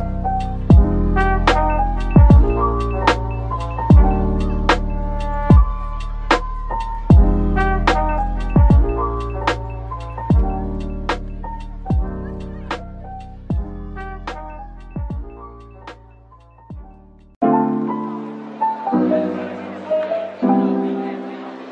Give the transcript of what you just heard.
(no speech)